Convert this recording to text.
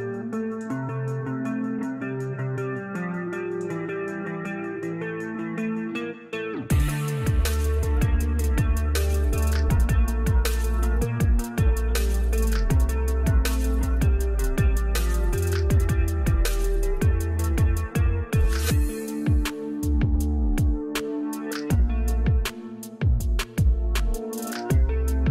(no speech)